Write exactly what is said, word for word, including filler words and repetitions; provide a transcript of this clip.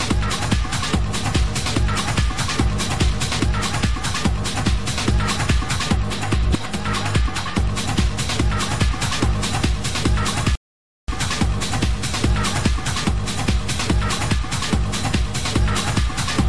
(no speech)